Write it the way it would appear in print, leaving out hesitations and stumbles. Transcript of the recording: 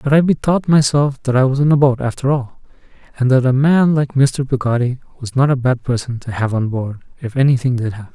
But I bethought myself that I was in a boat after all, and that a man like Mr. Peggotty was not a bad person to have on board if anything did happen.